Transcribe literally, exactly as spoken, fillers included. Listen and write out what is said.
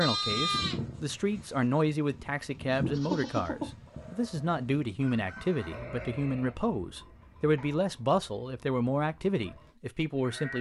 case, the streets are noisy with taxicabs and motor cars. This is not due to human activity, but to human repose. There would be less bustle if there were more activity, if people were simply